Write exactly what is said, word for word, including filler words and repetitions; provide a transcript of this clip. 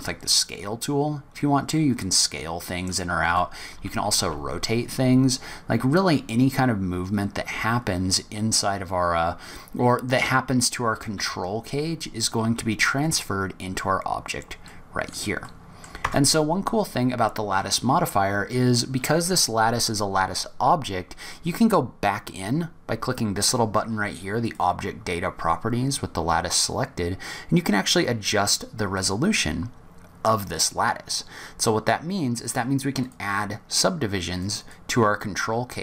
like the scale tool. If you want to, you can scale things in or out. You can also rotate things, like really any kind of movement that happens inside of our uh, or that happens to our control cage is going to be transferred into our object right here. And so one cool thing about the lattice modifier is because this lattice is a lattice object, you can go back in by clicking this little button right here, the object data properties with the lattice selected, and you can actually adjust the resolution of this lattice. So what that means is that means we can add subdivisions to our control cage